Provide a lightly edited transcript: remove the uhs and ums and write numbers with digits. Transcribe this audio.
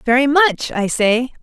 very much, I say.